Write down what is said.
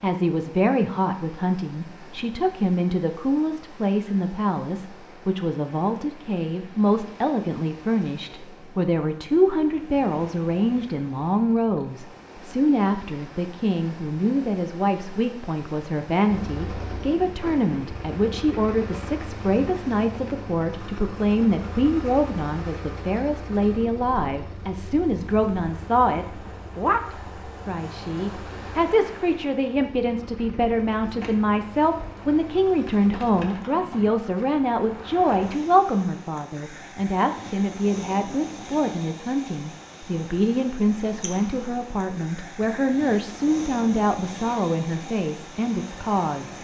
As he was very hot with hunting, she took him into the coolest place in the palace, which was a vaulted cave, most elegantly furnished, where there were 200 barrels arranged in long rows. Soon after, the king, who knew that his wife's weak point was her vanity, gave a tournament, at which he ordered the 6 bravest knights of the court to proclaim that Queen Grognon was the fairest lady alive. As soon as Grognon saw it, "What!" cried she, "has this creature the impudence to be better mounted than myself?" When the king returned home, Graciosa ran out with joy to welcome her father, and asked him if he had had good sport in his hunting. The obedient princess went to her apartment, where her nurse soon found out the sorrow in her face and its cause.